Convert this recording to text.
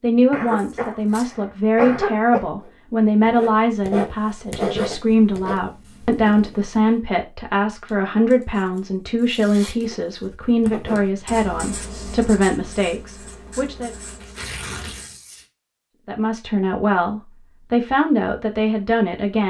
They knew at once that they must look very terrible when they met Eliza in the passage and she screamed aloud. Went down to the sand pit to ask for 100 pounds in 2 shilling pieces with Queen Victoria's head on to prevent mistakes, which that must turn out well. They found out that they had done it again.